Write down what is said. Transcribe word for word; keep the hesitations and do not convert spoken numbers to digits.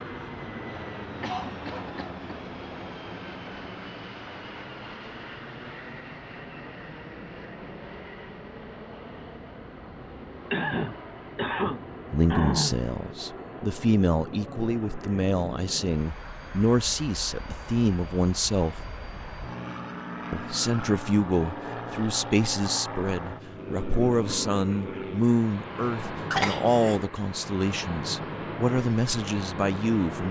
Lincoln sails, the female equally with the male I sing, nor cease at the theme of oneself. Centrifugal, through spaces spread, rapport of sun, moon, earth, and all the constellations. What are the messages by you from